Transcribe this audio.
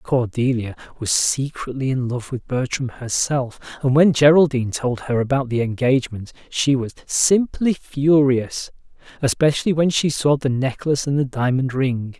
Cordelia was secretly in love with Bertram herself, and when Geraldine told her about the engagement, she was simply furious, especially when she saw the necklace and the diamond ring.